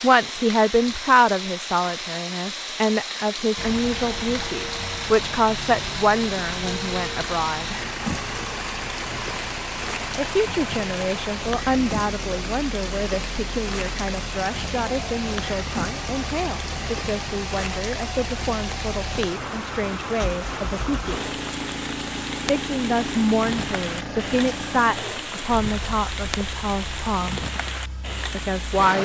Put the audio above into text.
Once he had been proud of his solitariness and of his unusual beauty, which caused such wonder when he went abroad. The future generations will undoubtedly wonder where this peculiar kind of thrush got its unusual trunk and tail, just as we wonder as they performed little feet and strange ways of the cuckoo. Fixing thus mournfully, the phoenix sat upon the top of his tallest palm, because why